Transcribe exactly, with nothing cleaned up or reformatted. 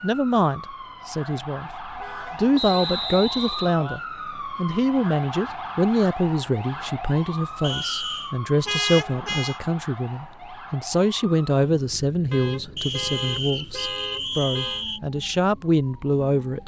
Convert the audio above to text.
"Never mind," said his wife, "do thou but go to the flounder, and he will manage it." When the apple was ready, she painted her face, and dressed herself up as a countrywoman, and so she went over the seven hills to the seven dwarfs' burrow, and a sharp wind blew over it.